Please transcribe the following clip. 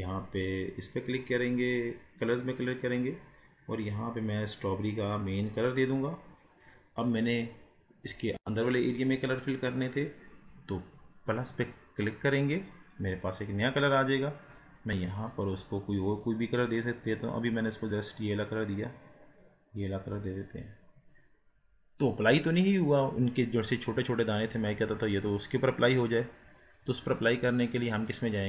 यहाँ पे इस पर क्लिक करेंगे, कलर्स में क्लिक करेंगे और यहाँ पे मैं स्ट्रॉबेरी का मेन कलर दे दूँगा। अब मैंने इसके अंदर वाले एरिया में कलर फिल करने थे तो प्लस पे क्लिक करेंगे, मेरे पास एक नया कलर आ जाएगा। मैं यहाँ पर उसको कोई भी कलर दे सकते हैं, तो अभी मैंने इसको जस्ट ये वाला कलर दिया, ये वाला कलर दे देते हैं। तो अप्लाई तो नहीं हुआ, उनके जैसे छोटे छोटे दाने थे, मैं कहता था ये तो उसके ऊपर अप्लाई हो जाए। तो उस पर अप्लाई करने के लिए हम किस में जाएंगे,